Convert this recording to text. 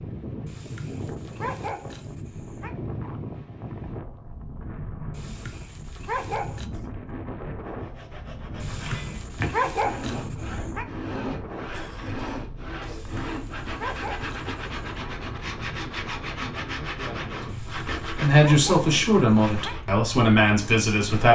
And had yourself a shorter moment. When a man's visitors without